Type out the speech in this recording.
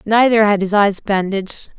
Neither had his eyes bandaged.